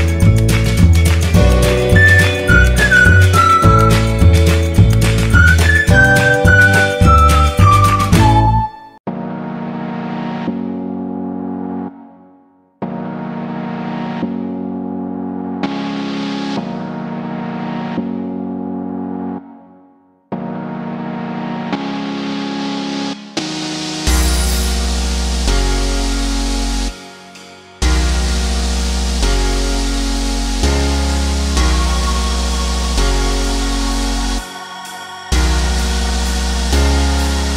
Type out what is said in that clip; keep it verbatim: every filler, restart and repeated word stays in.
(no speech)